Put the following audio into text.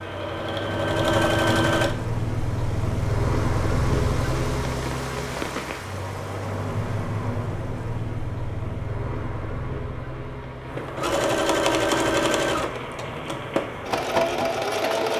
(no speech)